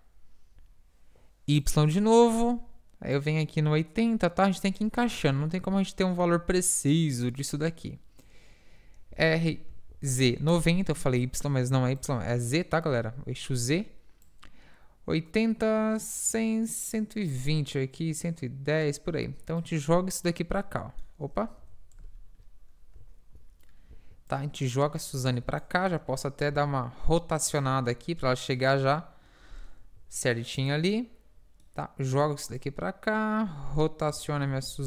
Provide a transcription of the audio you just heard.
Y de novo. Aí eu venho aqui no 80, tá? A gente tem que ir encaixando. Não tem como a gente ter um valor preciso disso daqui. RZ 90, eu falei Y, mas não é Y, é Z, tá, galera? O eixo Z. 80, 100, 120 aqui, 110, por aí. Então a gente joga isso daqui pra cá, ó. Opa. Tá, a gente joga a Suzane pra cá. Já posso até dar uma rotacionada aqui pra ela chegar já certinho ali. Tá, jogo isso daqui pra cá. Rotaciona minha Suzane.